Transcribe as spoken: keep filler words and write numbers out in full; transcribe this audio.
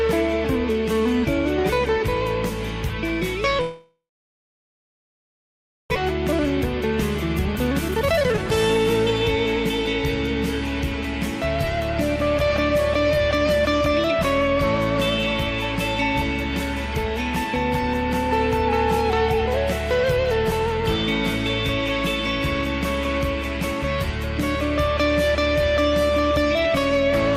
(no speech)